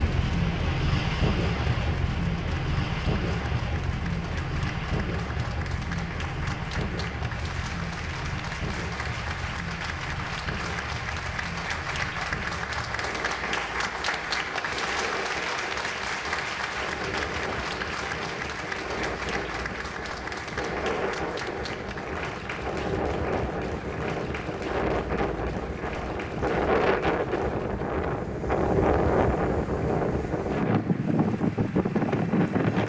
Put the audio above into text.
(no speech)